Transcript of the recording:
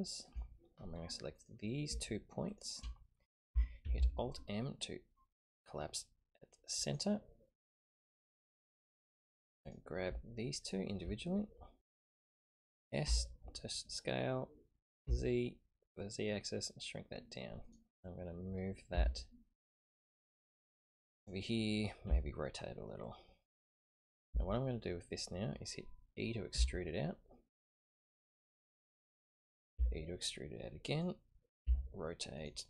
I'm going to select these 2 points, hit Alt-M to collapse at the center, and grab these 2 individually, S to scale, Z for the Z-axis, and shrink that down. I'm going to move that over here, maybe rotate a little. Now what I'm going to do with this now is hit E to extrude it out, E to extrude it out again, rotate